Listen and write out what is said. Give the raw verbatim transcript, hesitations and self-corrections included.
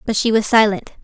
But she was silent.